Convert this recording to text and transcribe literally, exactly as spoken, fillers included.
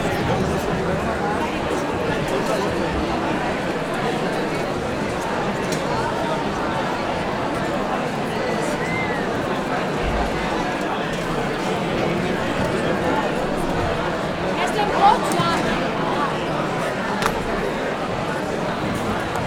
(no speech)